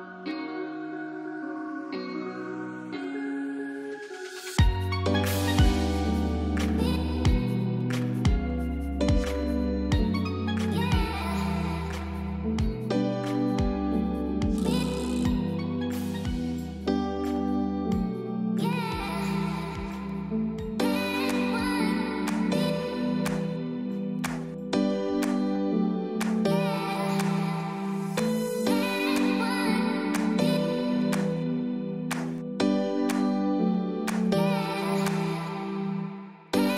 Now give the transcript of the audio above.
(no speech)